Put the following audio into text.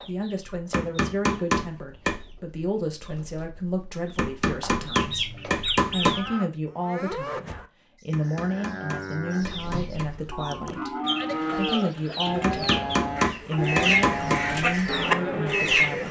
The youngest Twin Sailor was very good-tempered, but the oldest Twin Sailor can look dreadfully fierce at times. I am thinking of you all the time, in the morning and at the noontide and at the twilight. Thinking of you all the time, in the morning and at the noontide and at the twilight.